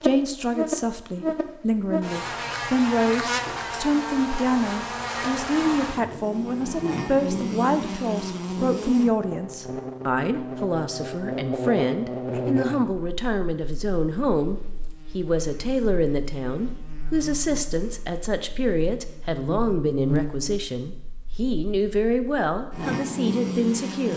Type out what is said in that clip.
Jane struggled softly, lingeringly, then rose, turned from the piano, and was leaving the platform when a sudden burst of wild applause broke from the audience. Philosopher and friend, in the humble retirement of his own home, he was a tailor in the town, whose assistance at such periods had long been in requisition. He knew very well how the seat had been secured.